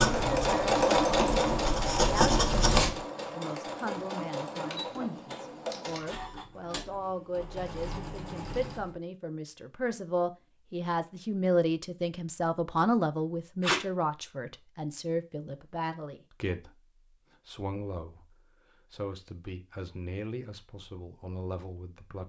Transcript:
The most humble mankind ornaments, for, whilst all good judges would think him fit company for Mr. Percival, he has the humility to think himself upon a level with Mr. Rochfort and Sir Philip Baddely. Gib swung low, so as to be as nearly as possible on a level with the platform.